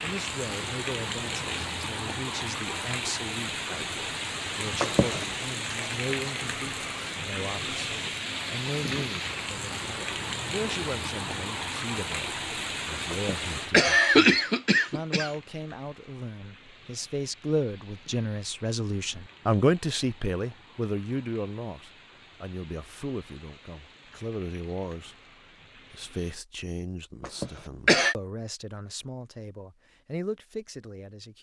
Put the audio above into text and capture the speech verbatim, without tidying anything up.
In this way, Hegel advances until he reaches the absolute idea, which according to him has no incomplete, no opposite, and no need for the other. Here she went someday to see the boy. Manuel came out alone. His face glowed with generous resolution. I'm going to see Paley, whether you do or not, and you'll be a fool if you don't come. Clever as he was, his face changed and stiffened. Rested on a small table, and he looked fixedly at his accused.